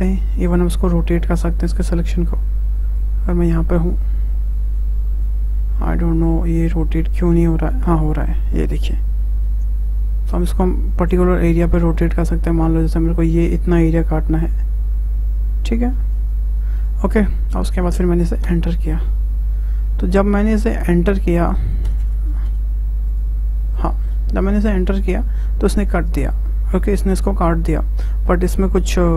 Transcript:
सकते हैं। इवन हम इसको रोटेट कर सकते हैं इसके सिलेक्शन को। अगर मैं यहाँ पर हूँ, आई डोंट नो ये रोटेट क्यों नहीं हो रहा है। हाँ हो रहा है, ये देखिए। तो हम इसको पर्टिकुलर एरिया पे रोटेट कर सकते हैं। मान लो जैसे मेरे को ये इतना एरिया काटना है, ठीक है, ओके। और उसके बाद फिर मैंने इसे एंटर किया। तो जब मैंने इसे एंटर किया, हाँ जब मैंने इसे एंटर किया तो इसने काट दिया, ओके, इसने इसको काट दिया। बट इसमें कुछ